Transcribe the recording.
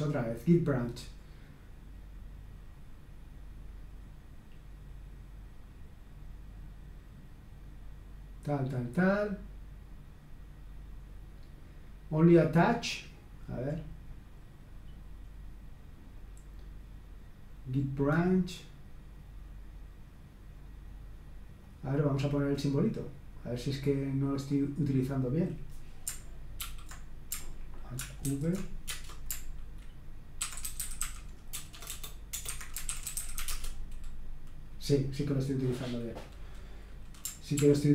otra vez, git branch. Tal. Only attach. A ver. Git branch. A ver, vamos a poner el simbolito. A ver si es que no lo estoy utilizando bien. V. Sí que lo estoy utilizando bien. Sí que lo estoy